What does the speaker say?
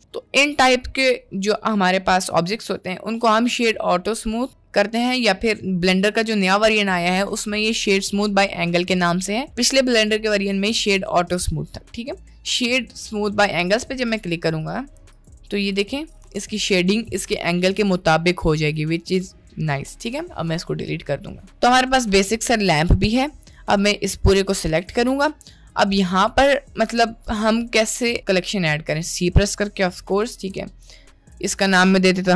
तो इन टाइप के जो हमारे पास ऑब्जेक्ट्स होते हैं उनको हम शेड ऑटो स्मूथ करते हैं, या फिर ब्लेंडर का जो नया वेरिएंट आया है उसमें ये शेड स्मूथ बाय एंगल के नाम से है। पिछले ब्लेंडर के वेरिएंट में शेड ऑटो स्मूथ था। ठीक है, शेड स्मूथ बाय एंगल्स पे जब मैं क्लिक करूंगा तो ये देखें इसकी शेडिंग इसके एंगल के मुताबिक हो जाएगी, विच इज नाइस। ठीक है, अब मैं इसको डिलीट कर दूंगा। तो हमारे पास बेसिक सा लैंप भी है। अब मैं इस पूरे को सिलेक्ट करूंगा। अब यहाँ पर मतलब हम कैसे कलेक्शन ऐड करें, सी प्रेस करके ऑफ कोर्स। ठीक है, इसका नाम मैं दे देता